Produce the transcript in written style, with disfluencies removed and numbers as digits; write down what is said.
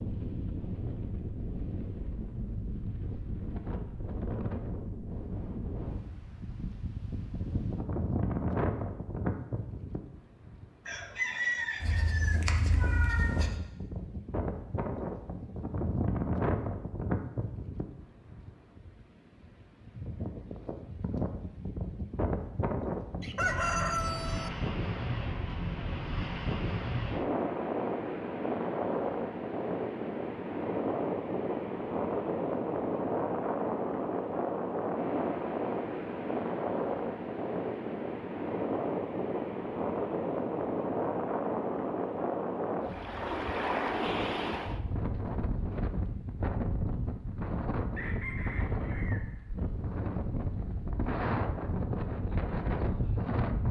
(no speech)